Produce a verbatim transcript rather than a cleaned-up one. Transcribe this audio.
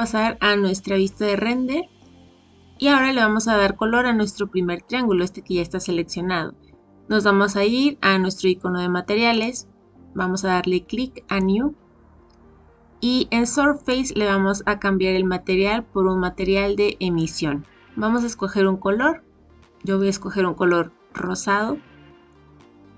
pasar a nuestra vista de render y ahora le vamos a dar color a nuestro primer triángulo, este que ya está seleccionado. Nos vamos a ir a nuestro icono de materiales, vamos a darle clic a New y en Surface le vamos a cambiar el material por un material de emisión. Vamos a escoger un color, yo voy a escoger un color rosado